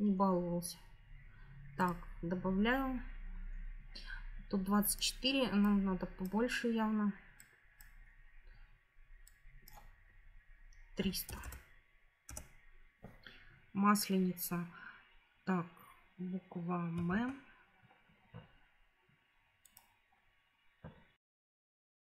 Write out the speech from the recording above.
Не баловался. Так, добавляю. Тут 24, нам надо побольше явно. 300. Масленица. Так, буква М.